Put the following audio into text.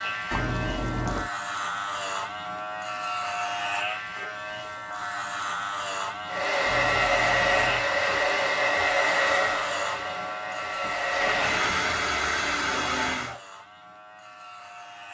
(no speech)